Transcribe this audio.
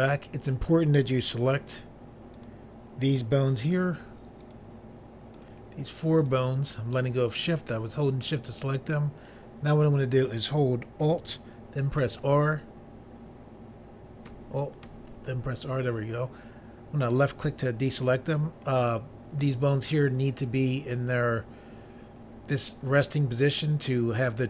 back, it's important that you select these bones here. These 4 bones. I'm letting go of shift. I was holding shift to select them. Now what I'm going to do is hold alt, then press R. Alt, then press R. There we go. I'm going to left click to deselect them. These bones here need to be in their this resting position to have the